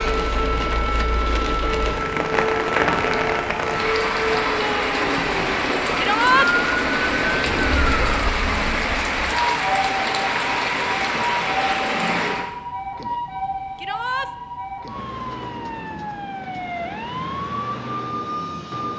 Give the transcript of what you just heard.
(no speech)